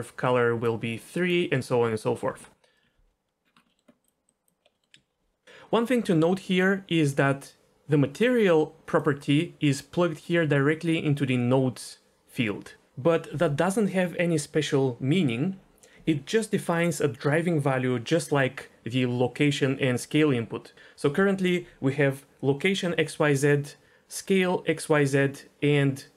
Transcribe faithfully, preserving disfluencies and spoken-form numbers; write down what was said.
color will be three, and so on and so forth. One thing to note here is that the material property is plugged here directly into the nodes field, but that doesn't have any special meaning. It just defines a driving value just like the location and scale input. So currently we have location X Y Z, scale X Y Z, and